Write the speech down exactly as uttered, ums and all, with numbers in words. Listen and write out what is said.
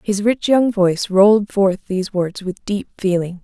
His rich young voice rolled forth these words with deep feeling.